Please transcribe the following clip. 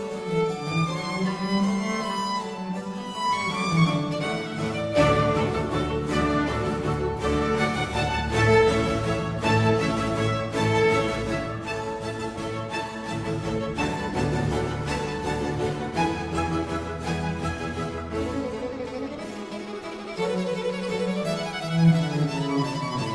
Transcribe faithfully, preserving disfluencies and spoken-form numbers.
(no speech)